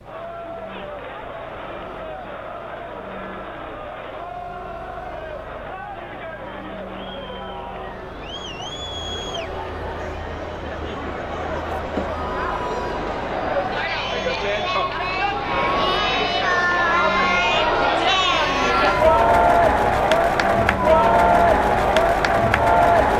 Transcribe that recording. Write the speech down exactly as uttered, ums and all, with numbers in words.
(no speech)